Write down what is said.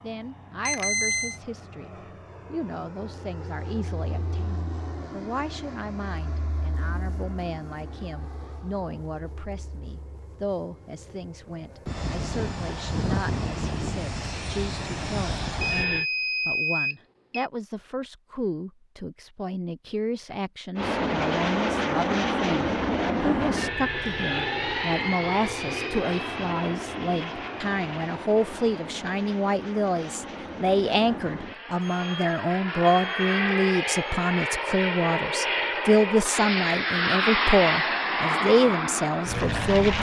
Then I ordered his history. You know, those things are easily obtained. But why should I mind an honorable man like him knowing what oppressed me? Though, as things went, I certainly should not, as he said, choose to tell it to any but one. That was the first clue to explain the curious actions of our lonely, loving friend, who was stuck to him like molasses to a fly's leg. Time when a whole fleet of shining white lilies lay anchored among their own broad green leaves upon its clear waters, filled with sunlight in every pore, as they themselves would fill the